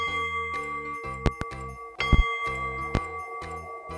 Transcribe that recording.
(no speech)